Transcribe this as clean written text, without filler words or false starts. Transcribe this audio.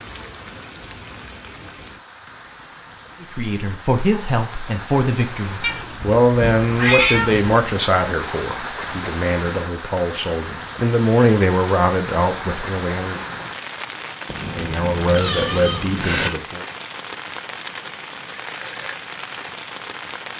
Creator for his help and for the victory. Well then, what did they march us out here for? He demanded of the tall soldier. In the morning they were routed out with early energy. A narrow road that led deep into the forest.